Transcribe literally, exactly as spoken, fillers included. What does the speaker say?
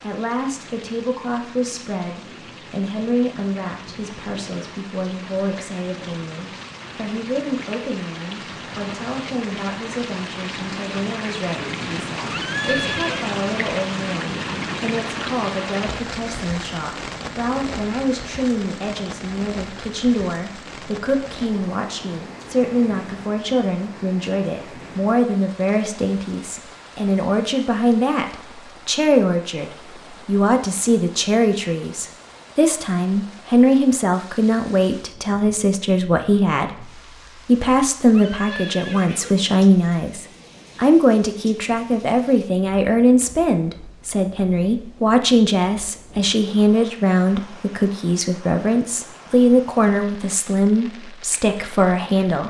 At last the tablecloth was spread, and Henry unwrapped his parcels before the whole excited family. For he wouldn't open them or tell them about his adventures until dinner was ready, he said. It's cut by a little old man, and it's called a delicatessen shop. Well, when I was trimming the edges near the kitchen door, the cook came and watched me. Certainly not the four children, who enjoyed it more than the fairest dainties. And an orchard behind that. Cherry orchard. You ought to see the cherry trees. This time, Henry himself could not wait to tell his sisters what he had. He passed them the package at once with shining eyes. I'm going to keep track of everything I earn and spend, said Henry, watching Jess as she handed round the cookies with reverence, leaving the corner with a slim stick for a handle.